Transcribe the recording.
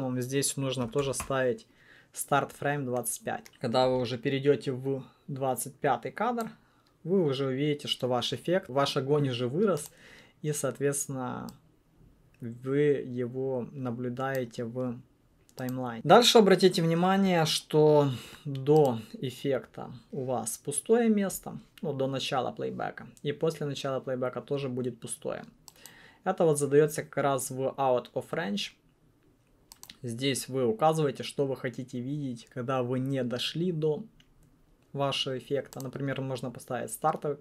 Здесь нужно тоже ставить старт фрейм 25. Когда вы уже перейдете в 25 кадр, вы уже увидите, что ваш эффект, ваш огонь уже вырос, и, соответственно, вы его наблюдаете в таймлайне. Дальше обратите внимание, что до эффекта у вас пустое место, ну, до начала плейбека, и после начала плейбека тоже будет пустое. Это вот задается как раз в out of range. Здесь вы указываете, что вы хотите видеть, когда вы не дошли до вашего эффекта. Например, можно поставить стартовый